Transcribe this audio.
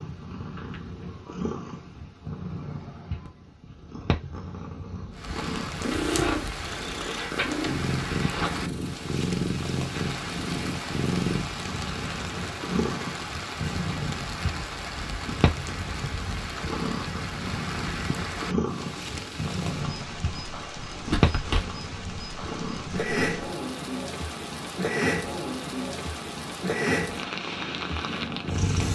(no speech)